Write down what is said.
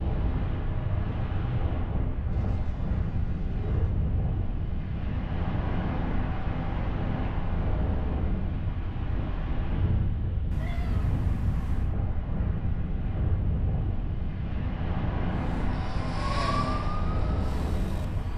(no speech)